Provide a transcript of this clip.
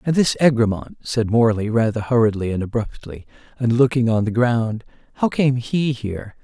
"And this Egremont," said Morley rather hurriedly and abruptly, and looking on the ground, "how came he here?